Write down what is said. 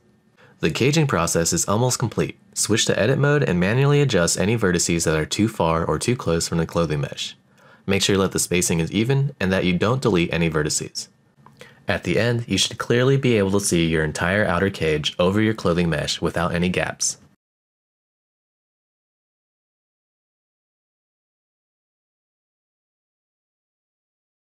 The caging process is almost complete. Switch to edit mode and manually adjust any vertices that are too far or too close from the clothing mesh. Make sure that the spacing is even and that you don't delete any vertices. At the end, you should clearly be able to see your entire outer cage over your clothing mesh without any gaps.